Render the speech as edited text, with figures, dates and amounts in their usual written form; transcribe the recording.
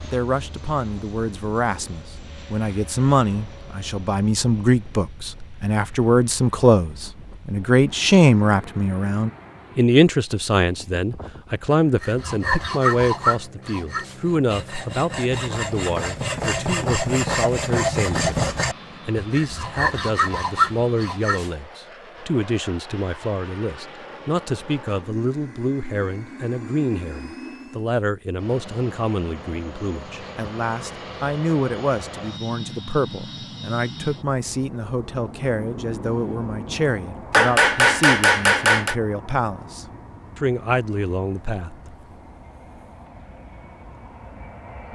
There rushed upon me the words of Erasmus, "When I get some money, I shall buy me some Greek books, and afterwards some clothes," and a great shame wrapped me around. In the interest of science, then, I climbed the fence and picked my way across the field. True enough, about the edges of the water were 2 or 3 solitary sandpits, and at least half a dozen of the smaller yellowlegs, 2 additions to my Florida list, not to speak of a little blue heron and a green heron, the latter in a most uncommonly green plumage. At last, I knew what it was to be born to the purple, and I took my seat in the hotel carriage as though it were my chariot, about to proceed with me to the imperial palace. Idly along the path.